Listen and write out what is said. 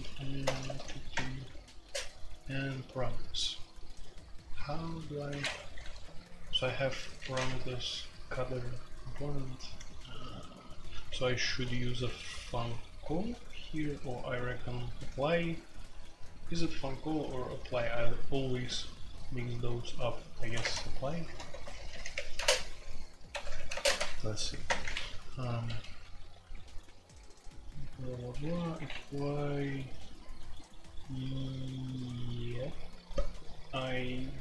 and parameters. How do I... So I have parameters color component. So I should use a func here, or I reckon apply. Is it func or apply? I always mix those up. I guess apply. Let's see. Apply. Yep. I